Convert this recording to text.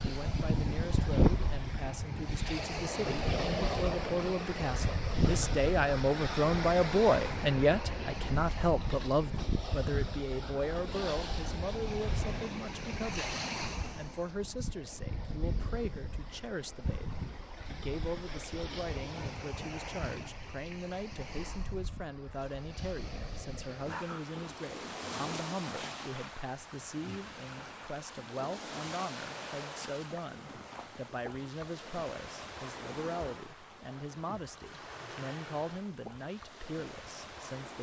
He went by the nearest road, and passing through the streets of the city, came before the portal of the castle. "This day I am overthrown by a boy, and yet I cannot help but love thee." Whether it be a boy or a girl, his mother will have suffered much because of him, and for her sister's sake he will pray her to cherish the babe. He gave over the sealed writing with which he was charged, praying the knight to hasten to his friend without any tarrying, since her husband was in his grave. Tom the Humber, who had passed the sea in quest of wealth and honor, had so done, that by reason of his prowess, his liberality, and his modesty, men called him the Knight Peerless, since the